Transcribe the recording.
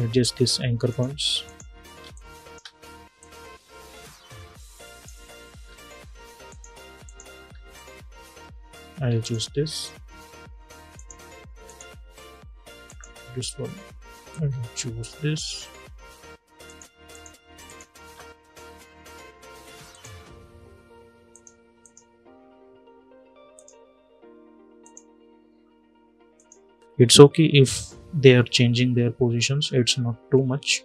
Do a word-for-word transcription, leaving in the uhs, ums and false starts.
adjust this anchor points. I'll choose this. This one. I'll choose this. It's okay if they are changing their positions, it's not too much.